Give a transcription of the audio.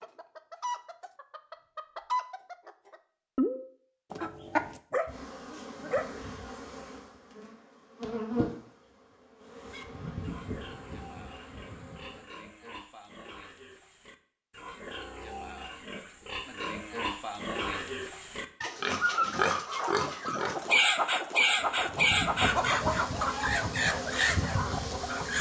(no speech)